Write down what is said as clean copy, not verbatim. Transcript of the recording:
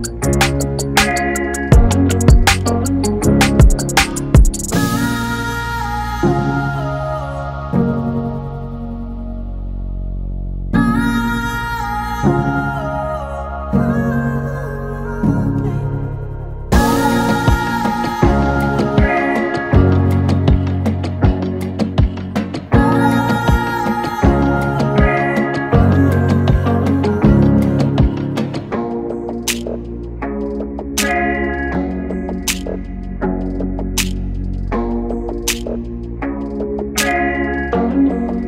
(no speech)